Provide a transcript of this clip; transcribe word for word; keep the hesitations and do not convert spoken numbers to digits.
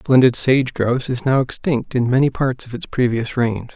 Blended sage grouse is now extinct in many parts of its previous range.